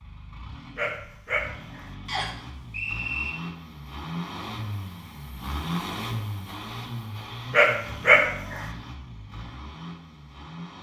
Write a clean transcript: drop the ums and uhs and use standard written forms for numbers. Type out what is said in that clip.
(no speech)